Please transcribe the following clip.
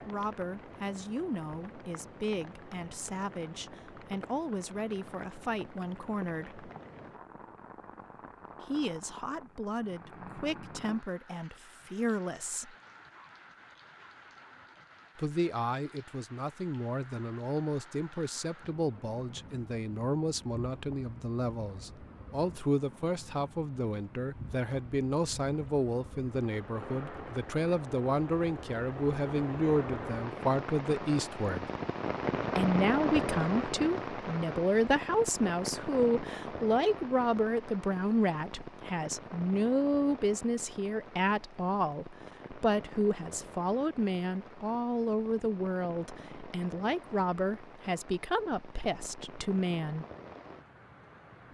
Robber, as you know, is big and savage, and always ready for a fight when cornered. He is hot-blooded, quick-tempered, and fearless. To the eye, it was nothing more than an almost imperceptible bulge in the enormous monotony of the levels. All through the first half of the winter, there had been no sign of a wolf in the neighborhood, the trail of the wandering caribou having lured them far to the eastward. And now we come to Nibbler the house mouse, who, like Robber the brown rat, has no business here at all, but who has followed man all over the world, and like Robber, has become a pest to man.